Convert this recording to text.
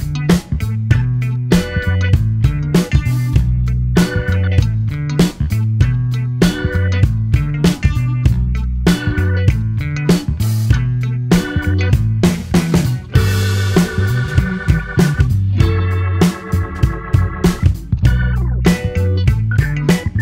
(no speech)